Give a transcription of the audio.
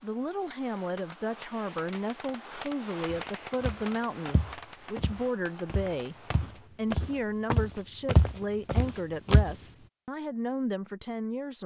The little hamlet of Dutch Harbor nestled cozily at the foot of the mountains which bordered the bay, and here numbers of ships lay anchored at rest. I had known them for 10 years